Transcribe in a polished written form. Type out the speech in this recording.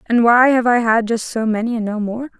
And why have I had just so many and no more?